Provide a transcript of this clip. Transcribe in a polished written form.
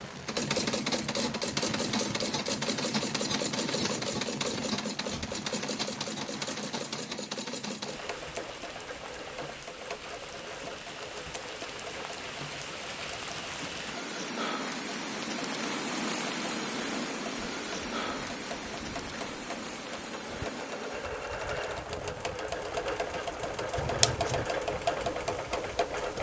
(no speech)